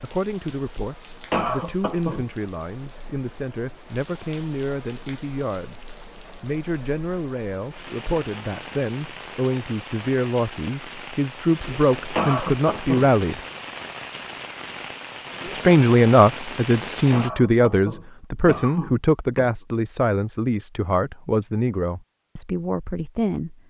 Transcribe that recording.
According to the reports, the two infantry lines in the center never came nearer than 80 yards. Major General Reille reported that then, owing to severe losses, his troops broke and could not be rallied. Strangely enough, as it seemed to the others, the person who took the ghastly silence least to heart was the Negro. Must be wore pretty thin.